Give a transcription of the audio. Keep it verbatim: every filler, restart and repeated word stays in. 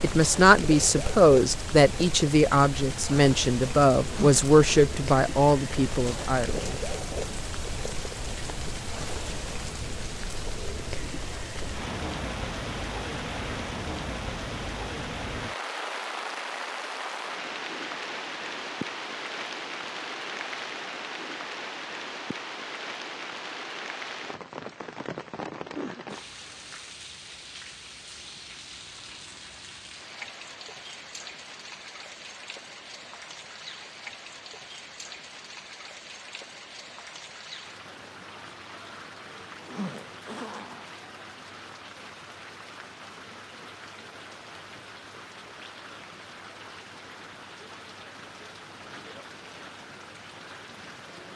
It must not be supposed that each of the objects mentioned above was worshipped by all the people of Ireland.